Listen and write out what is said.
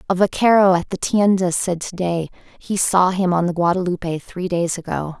A vaquero at the tienda said today he saw him on the Guadalupe 3 days ago.